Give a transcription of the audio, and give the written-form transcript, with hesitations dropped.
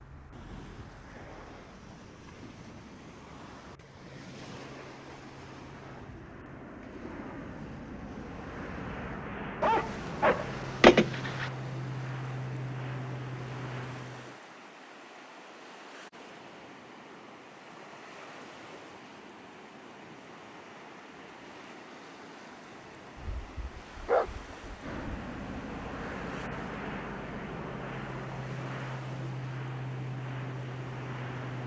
(no speech)